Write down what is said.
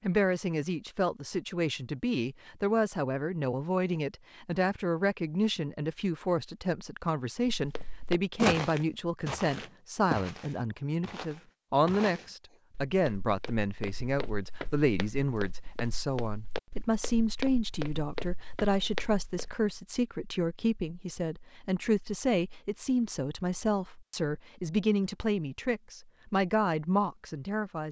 Embarrassing as each felt the situation to be, there was, however, no avoiding it, and after a recognition and a few forced attempts at conversation, they became, by mutual consent, silent and uncommunicative. On the next, again brought the men facing outwards, the ladies inwards, and so on. "It must seem strange to you, Doctor, that I should trust this cursed secret to your keeping," he said, "and truth to say, it seemed so to myself. Sir is beginning to play me tricks. My guide mocks and terrifies